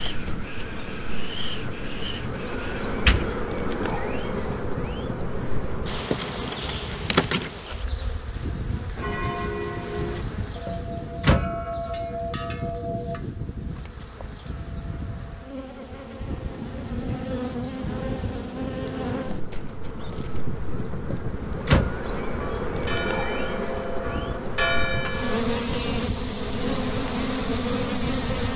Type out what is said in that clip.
(no speech)